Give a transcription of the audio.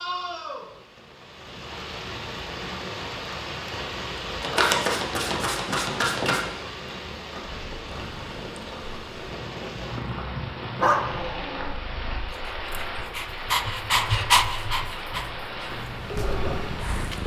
(no speech)